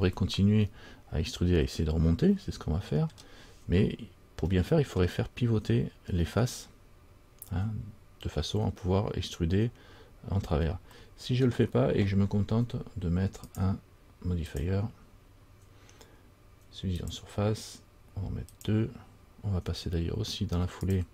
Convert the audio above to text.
pourrait continuer à extruder, à essayer de remonter, c'est ce qu'on va faire. Mais pour bien faire, il faudrait faire pivoter les faces, hein, de façon à pouvoir extruder en travers. Si je ne le fais pas et que je me contente de mettre un modifier, subdivision surface, on va en mettre 2, on va passer d'ailleurs aussi dans la foulée